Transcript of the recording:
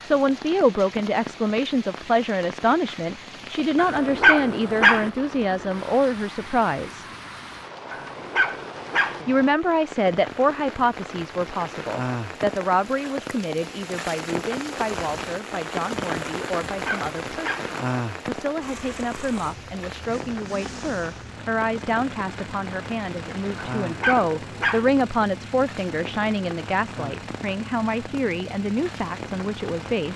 So when Theo broke into exclamations of pleasure and astonishment, she did not understand either her enthusiasm or her surprise. You remember I said that 4 hypotheses were possible. That the robbery was committed either by Reuben, by Walter, by John Hornby, or by some other person. Priscilla had taken up her muff and was stroking the white fur, her eyes downcast upon her hand as it moved to and fro, the ring upon its forefinger shining in the gaslight, praying how my theory and the new facts on which it was based